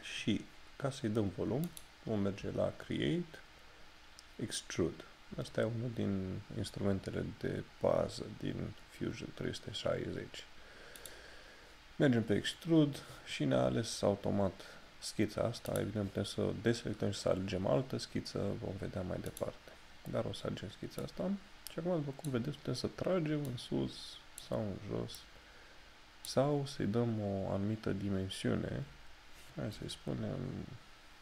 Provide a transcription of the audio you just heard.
și ca să-i dăm volum, vom merge la Create, Extrude. Asta e unul din instrumentele de bază din Fusion 360. Mergem pe Extrude și ne-a ales automat schița asta. Evident, putem să o deselectăm și să alegem altă schiță, vom vedea mai departe. Dar o să alegem schița asta. Și acum, după cum vedeți, putem să tragem în sus sau în jos sau să-i dăm o anumită dimensiune. Hai să-i spunem